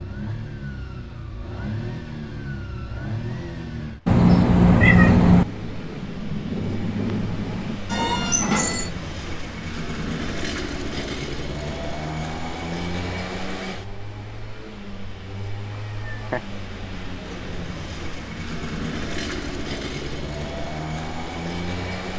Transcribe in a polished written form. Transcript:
(no speech)